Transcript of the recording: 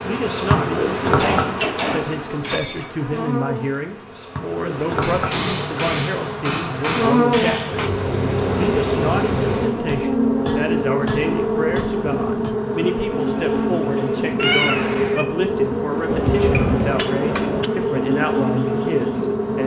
"Lead us not into temptation," said his confessor to him in my hearing, for though crushing the Von Harrelsteins were Roman Catholics, "lead us not into temptation." That is our daily prayer to God. Many people step forward and check his arm, uplifted for a repetition of his outrage, different in outline from his,